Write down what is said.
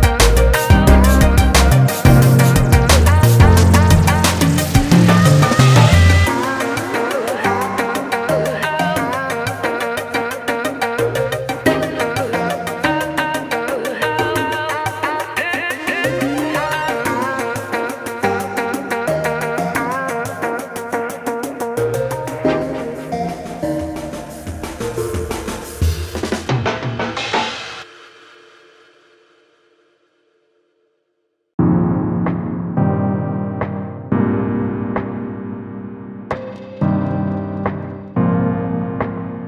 (no speech)